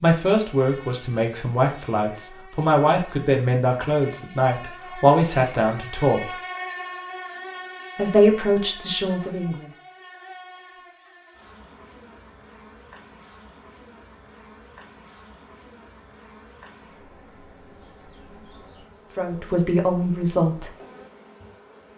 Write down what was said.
My first work was to make some wax lights, for my wife could then mend our clothes at night, while we sat down to talk. As they approached the shores of England, throat was the only result.